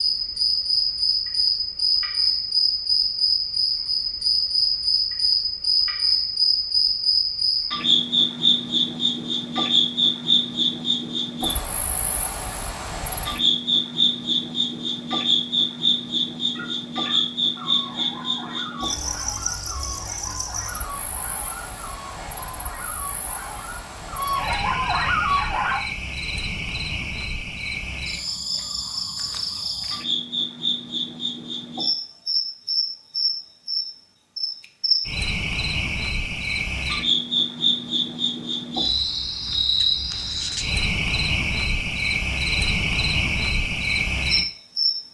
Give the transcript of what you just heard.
(no speech)